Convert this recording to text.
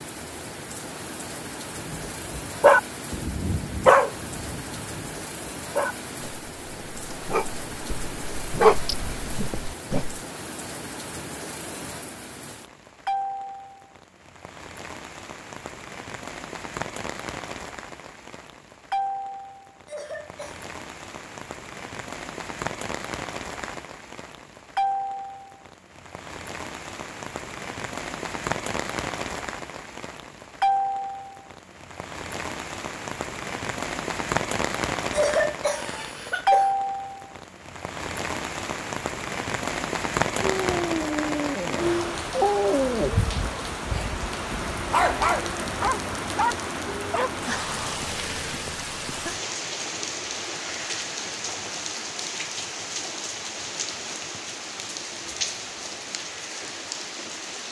(no speech)